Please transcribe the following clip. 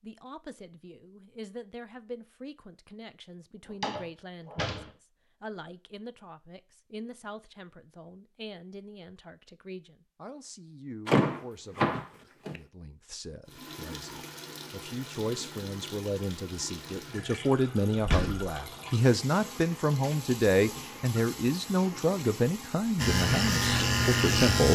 The opposite view is that there have been frequent connections between the great land masses, alike in the tropics, in the South Temperate Zone, and in the Antarctic region. "I'll see you in the course of a," he at length said, rising. A few choice friends were let into the secret, which afforded many a hearty laugh. "He has not been from home today, and there is no drug of any kind in the house." Dr. Temple